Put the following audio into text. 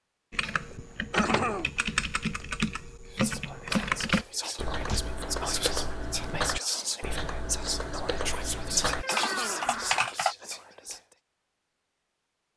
(no speech)